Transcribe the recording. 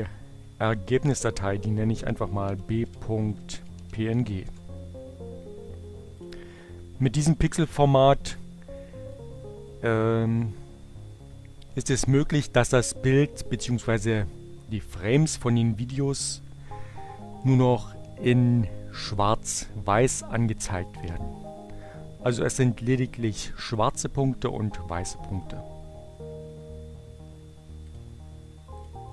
Ergebnisdatei, die nenne ich einfach mal b.png. Mit diesem Pixelformat ist es möglich, dass das Bild bzw. die Frames von den Videos nur noch in schwarz-weiß angezeigt werden. Also es sind lediglich schwarze Punkte und weiße Punkte.